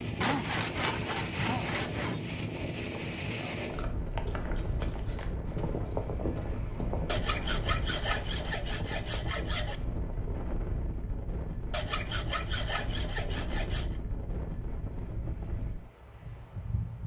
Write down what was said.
(no speech)